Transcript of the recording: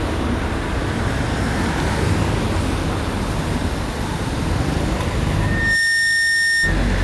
(no speech)